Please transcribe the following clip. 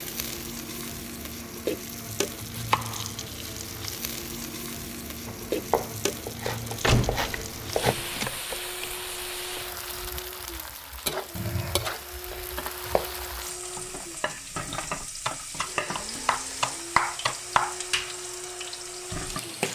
(no speech)